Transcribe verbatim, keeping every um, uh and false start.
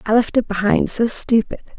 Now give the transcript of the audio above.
I left it behind, so stupid.